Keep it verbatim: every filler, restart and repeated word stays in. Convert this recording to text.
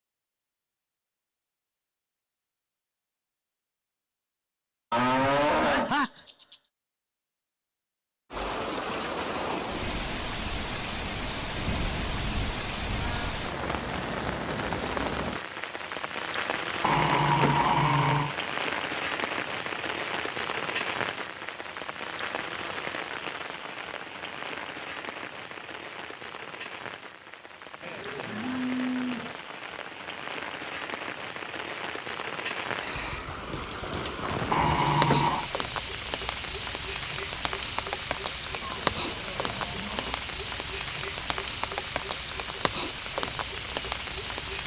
Hah?